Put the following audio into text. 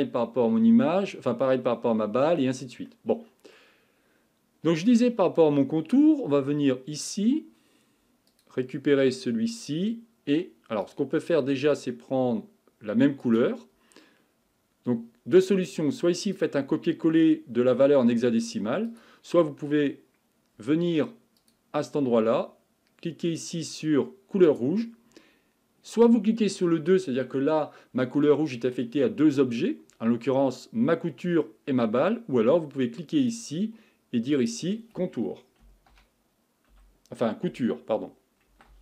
par rapport à mon image, enfin pareil par rapport à ma balle, et ainsi de suite. Bon. Donc je disais par rapport à mon contour, on va venir ici, récupérer celui-ci, et alors ce qu'on peut faire déjà, c'est prendre la même couleur. Donc deux solutions, soit ici vous faites un copier-coller de la valeur en hexadécimal, soit vous pouvez venir à cet endroit-là, cliquer ici sur couleur rouge, soit vous cliquez sur le 2, c'est-à-dire que là, ma couleur rouge est affectée à deux objets, en l'occurrence ma couture et ma balle, ou alors vous pouvez cliquer ici et dire ici contour. Enfin, couture, pardon.